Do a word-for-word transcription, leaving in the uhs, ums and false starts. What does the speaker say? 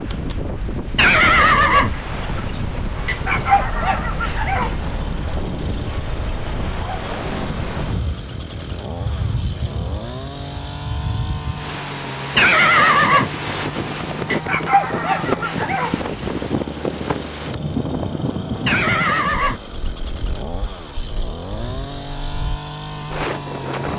(no speech)